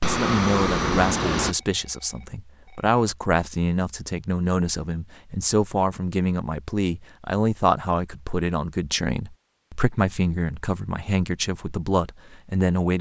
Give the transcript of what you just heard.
let me know that the rascal was suspicious of something. But I was crafty enough to take no notice of him, and so far from giving up my plea, I only thought how I could put it on good train. I pricked my finger and covered my handkerchief with the blood, and then awaited